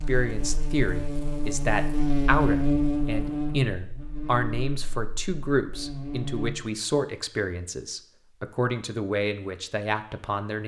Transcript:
experience theory is that outer and inner are names for two groups into which we sort experiences, according to the way in which they act upon their